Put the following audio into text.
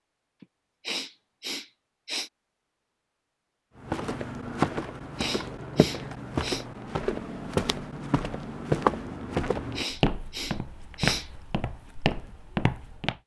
(no speech)